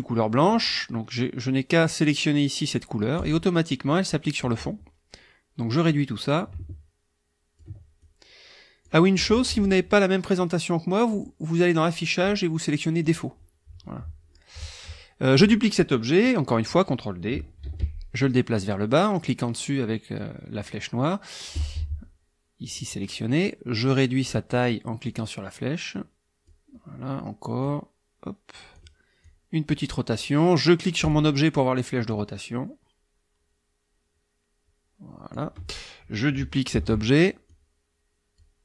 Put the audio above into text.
couleur blanche, donc je n'ai qu'à sélectionner ici cette couleur, et automatiquement elle s'applique sur le fond. Donc je réduis tout ça. Ah oui, une chose, si vous n'avez pas la même présentation que moi, vous allez dans l'affichage et vous sélectionnez défaut. Voilà. Je duplique cet objet, encore une fois, CTRL D. Je le déplace vers le bas en cliquant dessus avec la flèche noire. Ici sélectionné. Je réduis sa taille en cliquant sur la flèche. Voilà, encore. Hop. Une petite rotation. Je clique sur mon objet pour voir les flèches de rotation. Voilà. Je duplique cet objet.